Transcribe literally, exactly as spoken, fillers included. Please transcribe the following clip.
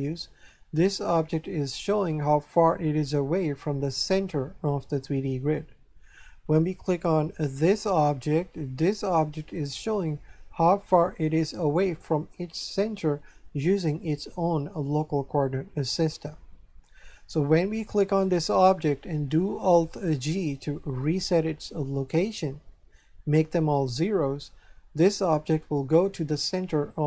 views, this object is showing how far it is away from the center of the three D grid. When we click on this object, this object is showing how far it is away from its center using its own local coordinate system. So when we click on this object and do Alt G to reset its location, make them all zeros, this object will go to the center of